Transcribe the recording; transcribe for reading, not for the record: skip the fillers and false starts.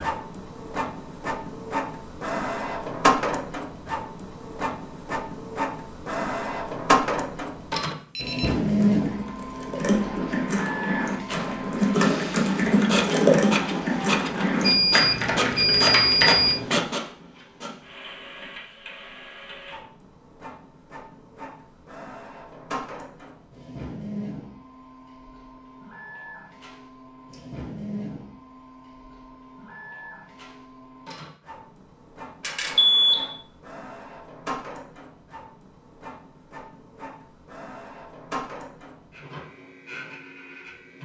(no speech)